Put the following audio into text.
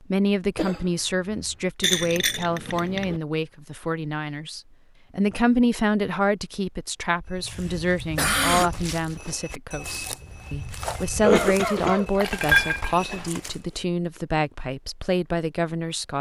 Many of the company's servants drifted away to California in the wake of the 49ers, and the company found it hard to keep its trappers from deserting all up and down the Pacific coast. Was celebrated on board the vessel Pottle Deep to the tune of the bagpipes played by the governor's Scottish